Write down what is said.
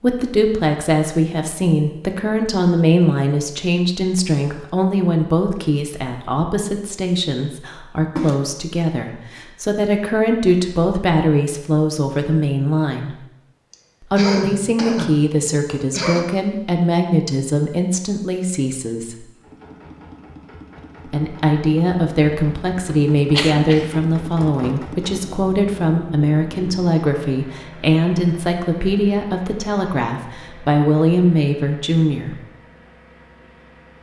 With the duplex, as we have seen, the current on the main line is changed in strength only when both keys at opposite stations are closed together, so that a current due to both batteries flows over the main line. On releasing the key, the circuit is broken and magnetism instantly ceases. An idea of their complexity may be gathered from the following, which is quoted from American Telegraphy and Encyclopedia of the Telegraph by William Mavor, Jr.